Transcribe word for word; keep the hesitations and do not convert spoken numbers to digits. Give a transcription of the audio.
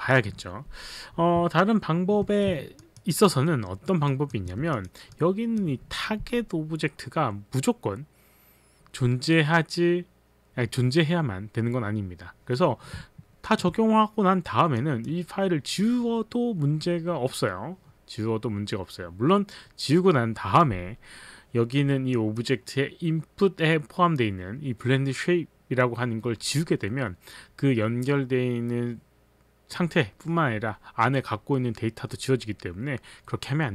봐야겠죠. 어, 다른 방법에 있어서는 어떤 방법이 있냐면, 여기 있는 이 타겟 오브젝트가 무조건 존재하지 아니, 존재해야만 되는 건 아닙니다. 그래서 다 적용하고 난 다음에는 이 파일을 지워도 문제가 없어요. 지워도 문제가 없어요. 물론 지우고 난 다음에 여기는 이 오브젝트의 인풋에 포함되어 있는 이 블렌드 쉐입이라고 하는 걸 지우게 되면 그 연결되어 있는 상태뿐만 아니라 안에 갖고 있는 데이터도 지워지기 때문에 그렇게 하면 안